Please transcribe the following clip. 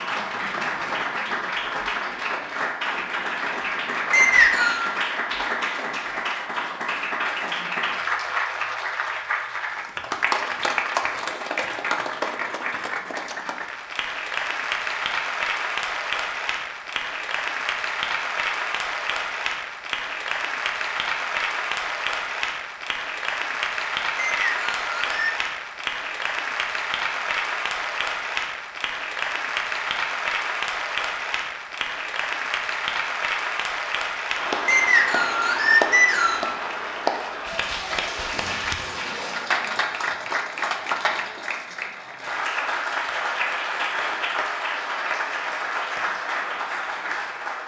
(no speech)